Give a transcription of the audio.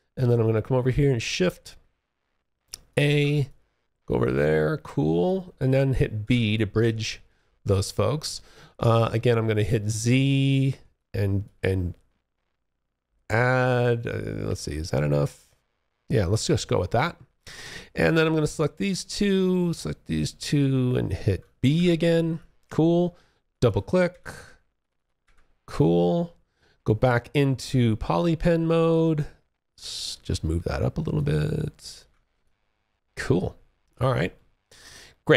And then I'm going to come over here and Shift A, go over there, cool, and then hit B to bridge those folks. Again, I'm going to hit Z and add, let's see, is that enough? Yeah, let's just go with that. And then I'm going to select these two, and hit B again. Cool. Double click. Cool. Go back into polypen mode. Just move that up a little bit. Cool. All right.